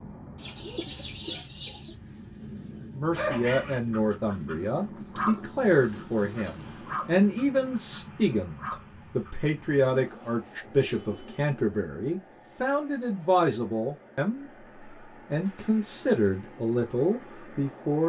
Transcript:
Mercia and Northumbria declared for him, and even Stigand, the patriotic Archbishop of Canterbury, found it advisable and considered a little before